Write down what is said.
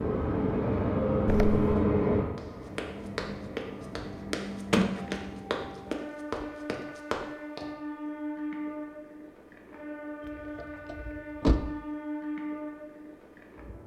(no speech)